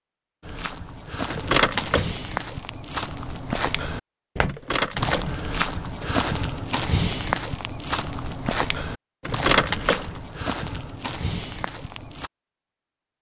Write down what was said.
(no speech)